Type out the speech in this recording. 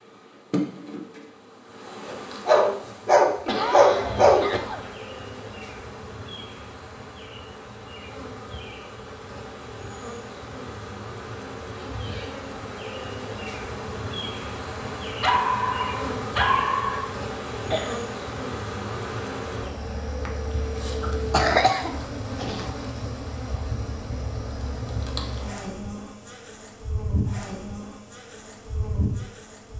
(no speech)